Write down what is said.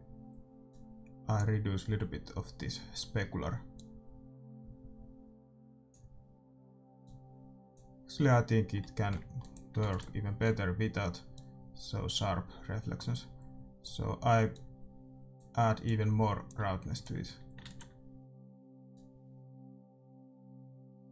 I reduce a little bit of this specular. Actually, I think it can work even better without so sharp reflections. So I add even more roughness to it.